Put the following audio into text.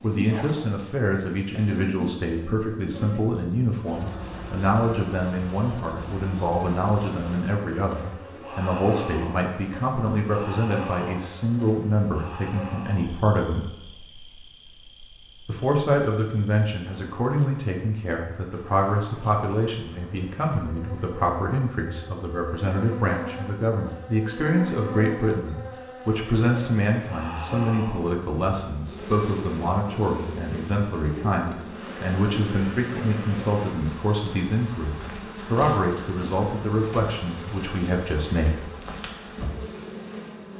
Were the interests and affairs of each individual state perfectly simple and uniform, a knowledge of them in one part would involve a knowledge of them in every other, and the whole state might be competently represented by a single member taken from any part of it. The foresight of the Convention has accordingly taken care that the progress of population may be accompanied with a proper increase of the representative branch of the government. The experience of Great Britain, which presents to mankind so many political lessons, both of the monitory and exemplary kind, and which has been frequently consulted in the course of these inquiries, corroborates the result of the reflections which we have just made.